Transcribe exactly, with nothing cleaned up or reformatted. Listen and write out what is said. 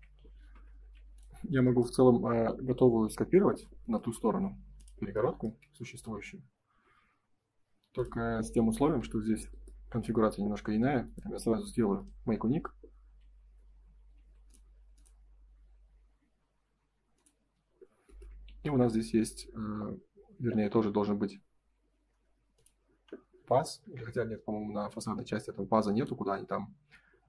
Я могу в целом э, готовую скопировать на ту сторону перегородку существующую. Только с тем условием, что здесь конфигурация немножко иная. Я сразу сделаю make unique. И у нас здесь есть, э, вернее, тоже должен быть паз. Хотя нет, по-моему, на фасадной части этого паза нету, куда они там